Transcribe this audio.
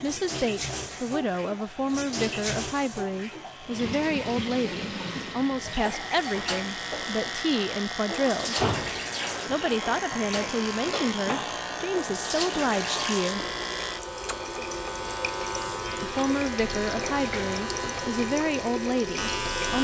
Mrs. Bates, the widow of a former vicar of Highbury, was a very old lady, almost past everything but tea and quadrilles. "Nobody thought of Hannah till you mentioned her. James is so obliged to you." The former vicar of Highbury was a very old lady,